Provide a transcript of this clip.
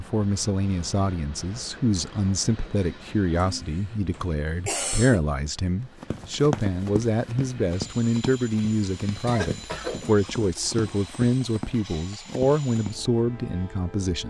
before miscellaneous audiences, whose unsympathetic curiosity, he declared, paralyzed him, Chopin was at his best when interpreting music in private, for a choice circle of friends or pupils, or when absorbed in composition.